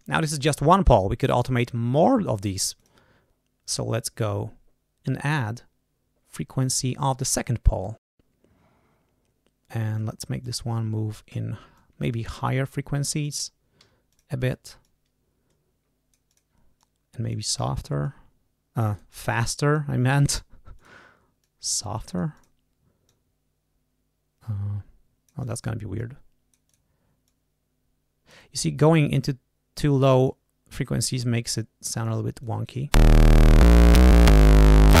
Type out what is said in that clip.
Now this is just one poll. We could automate more of these. So let's go and add frequency of the second poll. And let's make this one move in maybe higher frequencies a bit. And maybe softer. Faster, I meant. Softer. Oh, that's gonna be weird. You see, going into too low frequencies makes it sound a little bit wonky.